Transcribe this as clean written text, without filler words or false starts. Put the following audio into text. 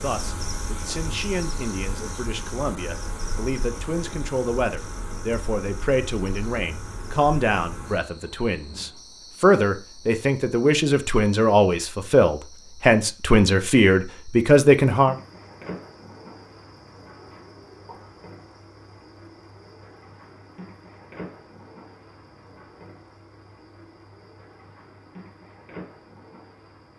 Thus, the Tsimshian Indians of British Columbia believe that twins control the weather. Therefore, they pray to wind and rain. Calm down, breath of the twins. Further, they think that the wishes of twins are always fulfilled. Hence, twins are feared because they can harm.